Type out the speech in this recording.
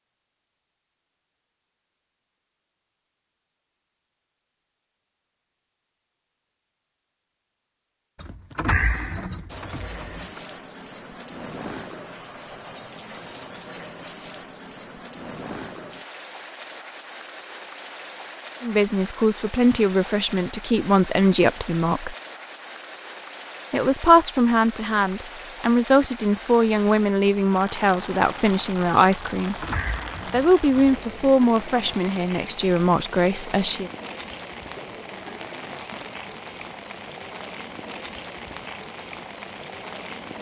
Business calls for plenty of refreshment to keep one's energy up to the mark. It was passed from hand to hand, and resulted in 4 young women leaving Martell's without finishing their ice cream. "There will be room for 4 more freshmen here next year," remarked Grace, as she...